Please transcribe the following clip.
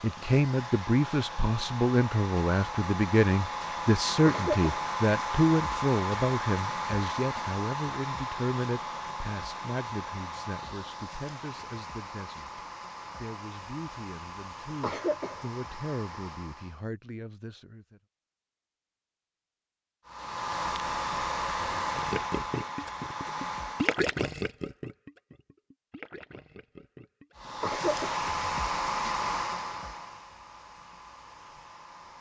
It came at the briefest possible interval after the beginning, this certainty that to and fro about him, as yet however indeterminate, passed magnitudes that were stupendous as the desert. There was beauty in them too, though a terrible beauty hardly of this earth at all.